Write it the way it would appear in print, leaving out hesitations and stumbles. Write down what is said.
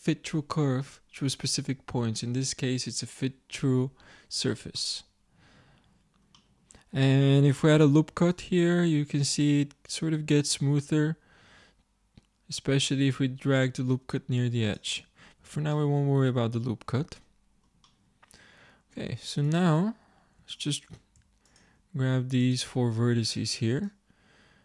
fit-through curve through specific points. In this case, it's a fit-through surface. And if we add a loop cut here, you can see it sort of gets smoother, especially if we drag the loop cut near the edge. For now, we won't worry about the loop cut. Okay, so now let's just grab these 4 vertices here.